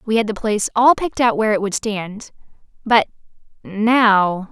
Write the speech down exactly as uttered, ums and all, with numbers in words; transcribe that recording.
We had the place all picked out where it would stand. But now...